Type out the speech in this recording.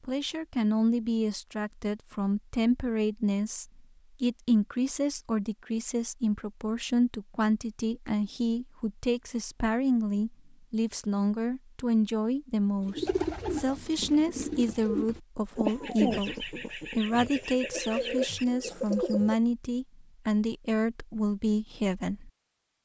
Pleasure can only be extracted from temperateness. It increases or decreases in proportion to quantity, and he who takes sparingly lives longer to enjoy the most. Selfishness is the root of all evil. Eradicate selfishness from humanity, and the earth will be heaven.